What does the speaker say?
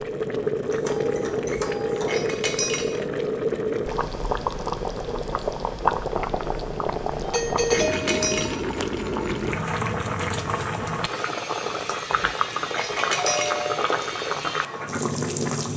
(no speech)